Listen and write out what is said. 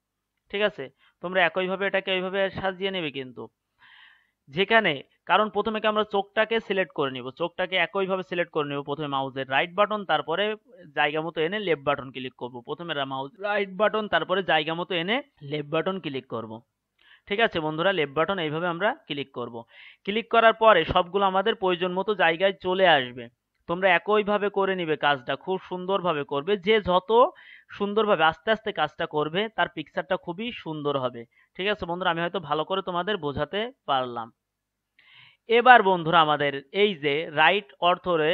ঠিক আছে, তোমরা একইভাবে এটাকে এইভাবে সাজিয়ে নেবে কিন্তু যেখানে, কারণ প্রথমে কি আমরা চোখটাকে সিলেক্ট করে নিব, চোখটাকে একইভাবে সিলেক্ট করে নিব, প্রথমে মাউসের রাইট বাটন তারপরে জায়গা মতো এনে লেফট বাটন ক্লিক করব, প্রথমে মাউস রাইট বাটন তারপরে জায়গা মতো এনে লেফট বাটন ক্লিক করব। ঠিক আছে বন্ধুরা, লেফট বাটন এইভাবে আমরা ক্লিক করব। ক্লিক করার পরে সবগুলো আমাদের প্রয়োজন মতো জায়গায় চলে আসবে। তোমরা একইভাবে করে নিবে কাজটা, খুব সুন্দরভাবে করবে, যে যত সুন্দরভাবে আস্তে আস্তে কাজটা করবে তার পিকচারটা খুবই সুন্দর হবে। ঠিক আছে বন্ধুরা, আমি হয়তো ভালো করে তোমাদের বোঝাতে পারলাম। এবার বন্ধুরা আমাদের এই যে রাইট অর্থরে